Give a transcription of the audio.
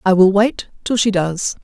I will wait till she does.